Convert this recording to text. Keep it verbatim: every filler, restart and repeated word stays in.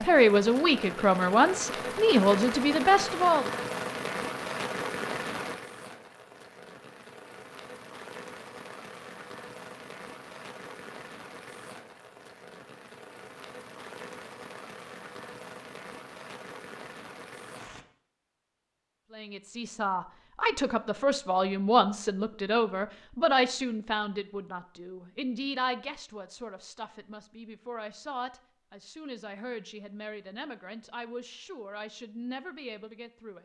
Harry was a week at Cromer once, and he holds it to be the best of all. Playing at seesaw. I took up the first volume once and looked it over, but I soon found it would not do. Indeed, I guessed what sort of stuff it must be before I saw it. As soon as I heard she had married an emigrant, I was sure I should never be able to get through it.